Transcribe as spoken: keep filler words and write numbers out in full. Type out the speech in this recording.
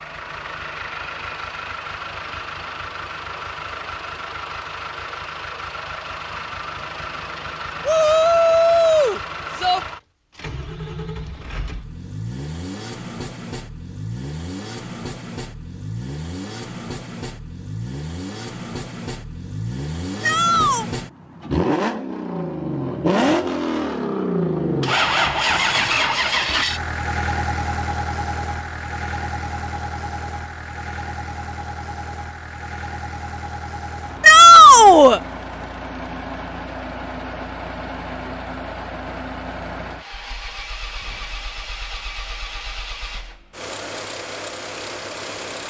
(no speech)